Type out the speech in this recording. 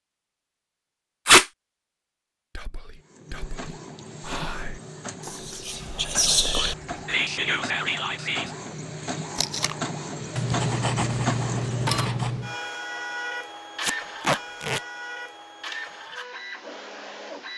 (no speech)